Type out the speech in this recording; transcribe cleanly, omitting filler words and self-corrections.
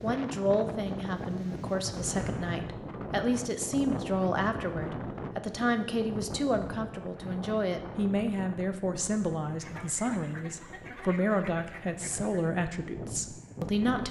One droll thing happened in the course of the second night. At least it seemed droll afterward. At the time, Katie was too uncomfortable to enjoy it. He may have therefore symbolized the sun rings, for Merodach had solar attributes. Not